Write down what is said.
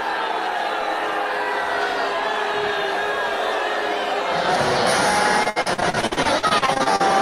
(no speech)